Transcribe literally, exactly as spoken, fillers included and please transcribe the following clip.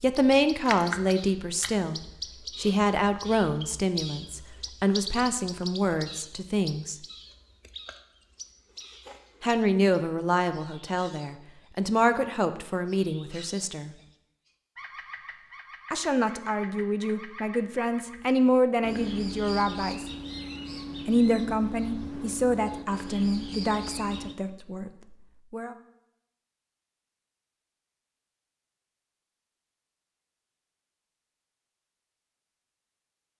Yet the main cause lay deeper still. She had outgrown stimulants and was passing from words to things. Henry knew of a reliable hotel there, and Margaret hoped for a meeting with her sister. I shall not argue with you, my good friends, any more than I did with your rabbis. And in their company, he saw that afternoon the dark side of that world. Where